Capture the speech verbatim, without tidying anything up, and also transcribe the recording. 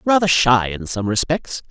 rather shy in some respects.